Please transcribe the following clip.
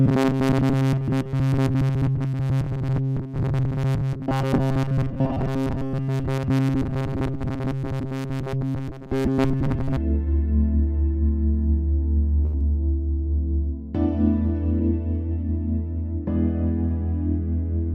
(no speech)